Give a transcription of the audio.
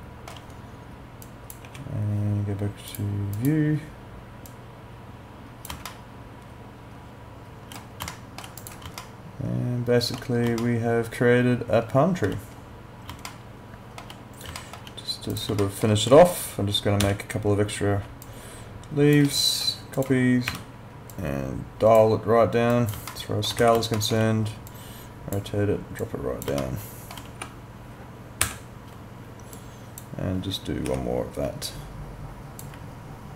And go back to view. And basically we have created a palm tree. Just to sort of finish it off, I'm just going to make a couple of extra leaves, copies, and dial it right down as far as scale is concerned. Rotate it, drop it right down. And just do one more of that.